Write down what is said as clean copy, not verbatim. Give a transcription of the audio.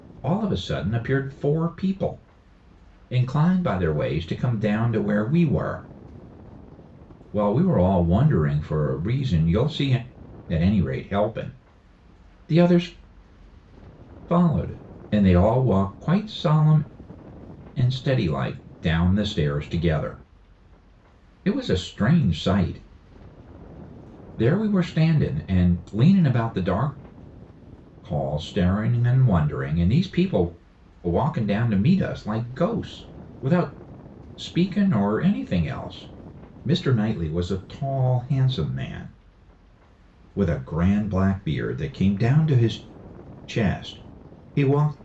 all of a sudden appeared 4 people, inclined by their ways to come down to where we were. While we were all wondering for a reason, you'll see at any rate helping, the others followed, and they all walked quite solemn and steady-like down the stairs together. It was a strange sight. There we were standing and leaning about the dark hall, staring and wondering, and these people were walking down to meet us like ghosts, without speaking or anything else. Mr. Knightley was a tall, handsome man, with a grand black beard that came down to his chest. He walked